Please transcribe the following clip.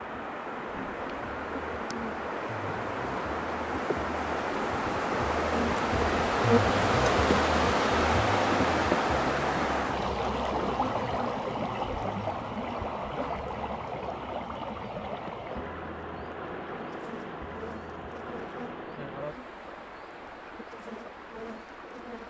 (no speech)